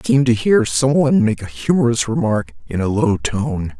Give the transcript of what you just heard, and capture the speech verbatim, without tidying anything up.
keen to hear someone make a humorous remark in a low tone.